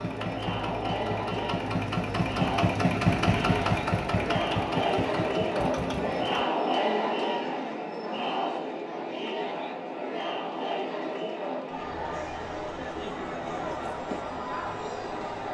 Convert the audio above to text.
(no speech)